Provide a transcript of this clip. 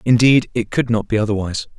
Indeed, it could not be otherwise.